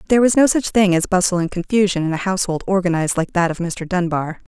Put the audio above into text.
There was no such thing as bustle and confusion in a household organized like that of Mr. Dunbar.